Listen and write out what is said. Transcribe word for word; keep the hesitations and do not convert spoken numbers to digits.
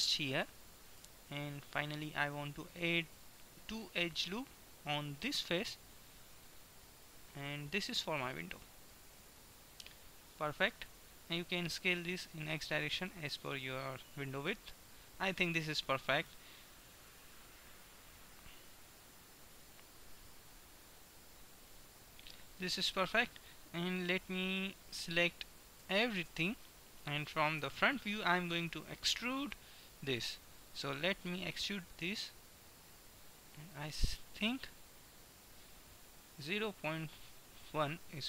here, and finally I want to add two edge loop on this face, and this is for my window. Perfect. And you can scale this in X direction as per your window width. I think this is perfect. This is perfect, and let me select everything, and from the front view I'm going to extrude this. So let me extrude this, and I think zero point one is